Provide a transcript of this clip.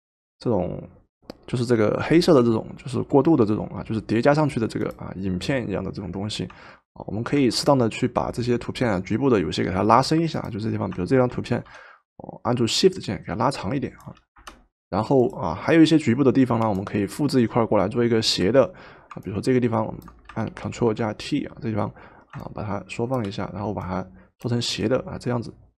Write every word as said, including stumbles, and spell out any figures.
这种就是这个黑色的这种就是过渡的这种啊，就是叠加上去的这个啊影片一样的这种东西啊，我们可以适当的去把这些图片啊局部的有些给它拉伸一下，就这地方，比如这张图片哦，按住 Shift 键给它拉长一点啊。然后啊，还有一些局部的地方呢，我们可以复制一块过来做一个斜的啊，比如说这个地方我们按 Ctrl 加 T 啊，这地方啊把它缩放一下，然后把它做成斜的啊，这样子